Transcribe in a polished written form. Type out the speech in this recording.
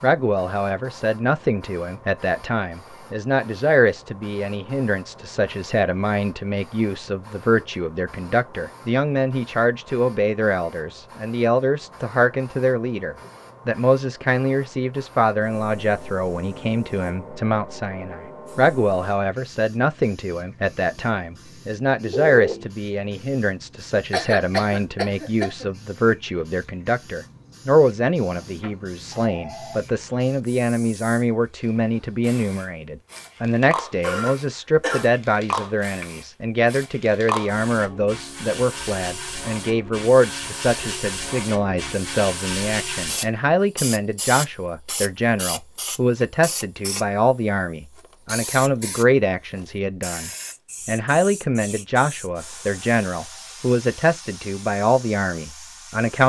Raguel, however, said nothing to him at that time, as not desirous to be any hindrance to such as had a mind to make use of the virtue of their conductor. The young men he charged to obey their elders, and the elders to hearken to their leader, that Moses kindly received his father-in-law Jethro when he came to him to Mount Sinai. Raguel, however, said nothing to him at that time, as not desirous to be any hindrance to such as had a mind to make use of the virtue of their conductor. Nor was any one of the Hebrews slain, but the slain of the enemy's army were too many to be enumerated. And the next day Moses stripped the dead bodies of their enemies, and gathered together the armor of those that were fled, and gave rewards to such as had signalized themselves in the action, and highly commended Joshua, their general, who was attested to by all the army, on account of the great actions he had done. And highly commended Joshua, their general, who was attested to by all the army, on account